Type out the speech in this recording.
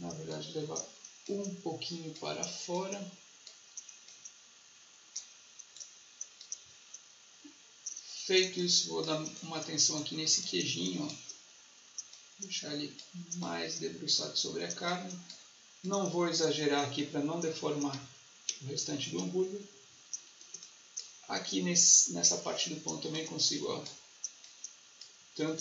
na verdade, levar um pouquinho para fora. Feito isso, vou dar uma atenção aqui nesse queijinho, ó. Deixar ele mais debruçado sobre a carne. Não vou exagerar aqui para não deformar o restante do hambúrguer. Aqui nessa parte do pão também consigo, ó, tanto